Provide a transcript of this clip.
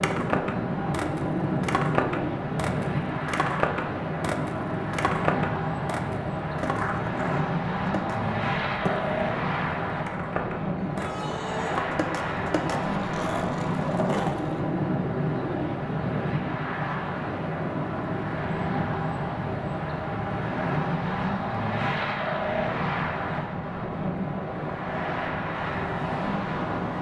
(no speech)